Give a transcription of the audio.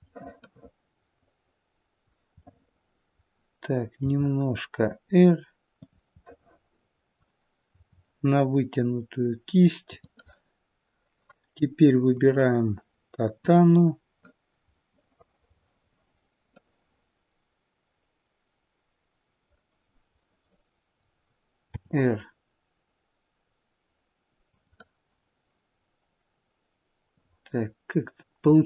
Так, немножко R на вытянутую кисть. Теперь выбираем катану. R. Так, как